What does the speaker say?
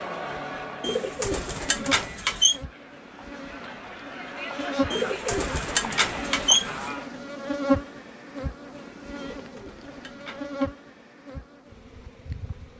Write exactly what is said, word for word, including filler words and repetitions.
(no speech)